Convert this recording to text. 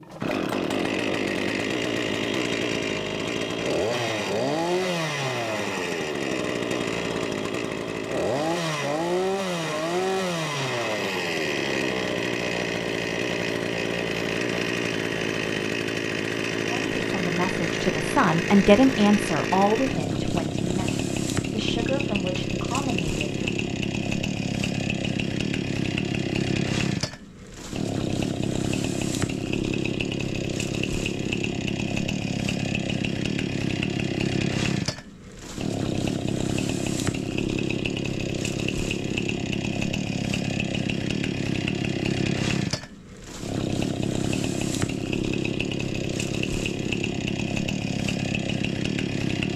To the sun and get an answer all within 20 minutes. The sugar from which the culminated